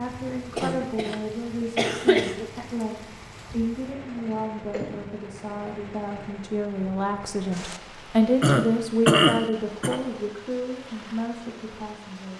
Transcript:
Pada bulan 2016, the techno infinitely longer over the side without material accident, and into this we added the full of the crew and most of the passengers.